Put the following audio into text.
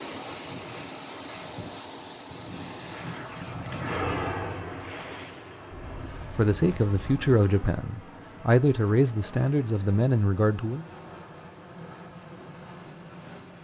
For the sake of the future of Japan, either to raise the standards of the men in regard to